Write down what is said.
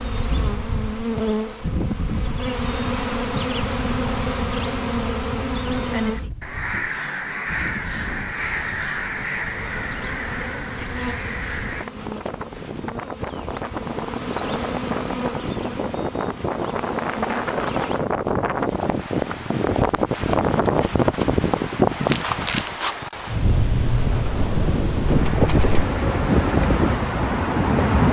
Tennessee.